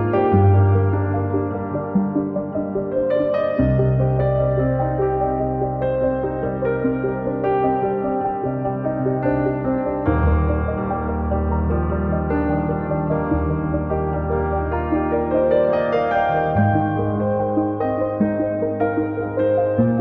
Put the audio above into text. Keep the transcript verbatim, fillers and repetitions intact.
(no speech)